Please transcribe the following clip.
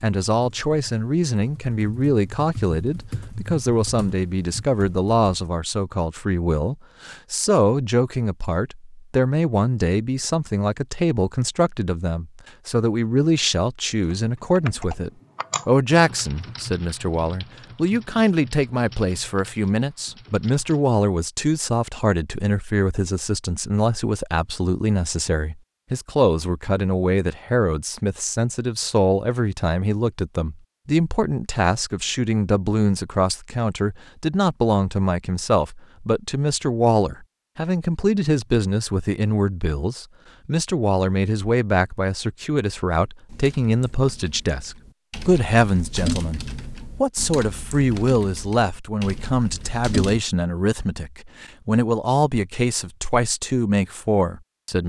And as all choice and reasoning can be really calculated, because there will someday be discovered the laws of our so-called free will, so, joking apart, there may one day be something like a table constructed of them, so that we really shall choose in accordance with it. "Oh, Jackson," said Mr. Waller, "will you kindly take my place for a few minutes?" But Mr. Waller was too soft-hearted to interfere with his assistants unless it was absolutely necessary. His clothes were cut in a way that harrowed Smith's sensitive soul every time he looked at them. The important task of shooting doubloons across the counter did not belong to Mike himself, but to Mr. Waller. Having completed his business with the inward bills, Mr. Waller made his way back by a circuitous route, taking in the postage desk. "Good heavens, gentlemen! What sort of free will is left when we come to tabulation and arithmetic, when it will all be a case of twice 2 make 4?